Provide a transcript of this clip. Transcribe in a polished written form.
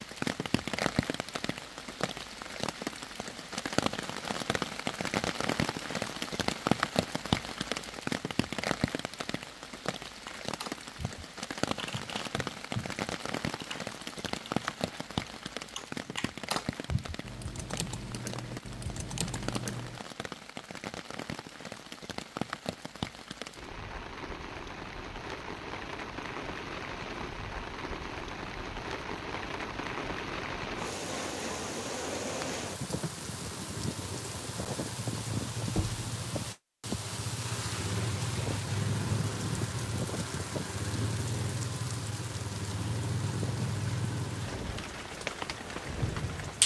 (no speech)